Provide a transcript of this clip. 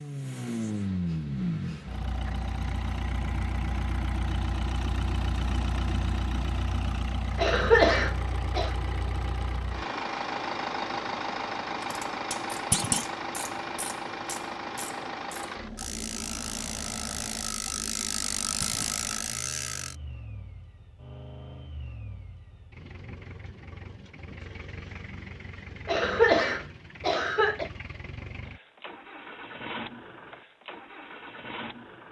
(no speech)